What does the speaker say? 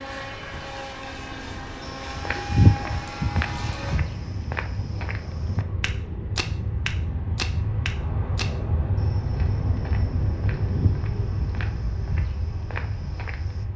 (no speech)